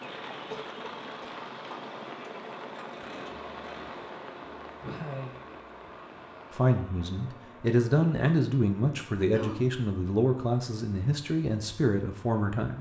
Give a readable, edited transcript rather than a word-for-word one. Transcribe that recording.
Fine, Musement. It has done and is doing much for the education of the lower classes in the history and spirit of former times.